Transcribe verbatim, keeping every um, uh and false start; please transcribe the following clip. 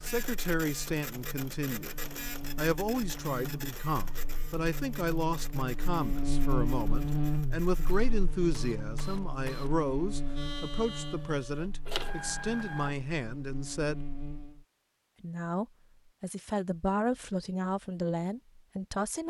Secretary Stanton continued, "I have always tried to be calm, but I think I lost my calmness for a moment, and with great enthusiasm I arose, approached the President, extended my hand, and said..." And now, as he felt the barrel floating out from the land and tossing